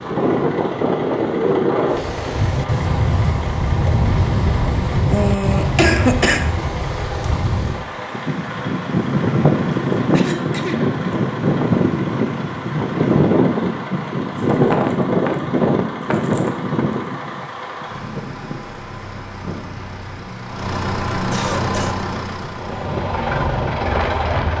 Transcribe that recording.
(no speech)